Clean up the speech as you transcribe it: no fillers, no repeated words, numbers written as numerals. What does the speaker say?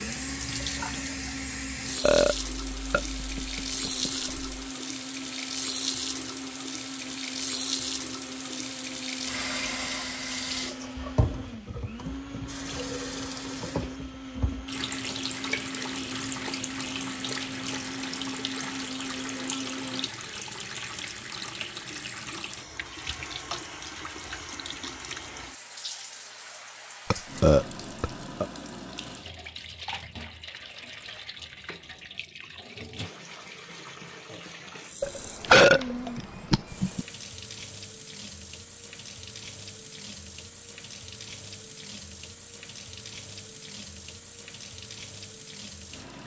(no speech)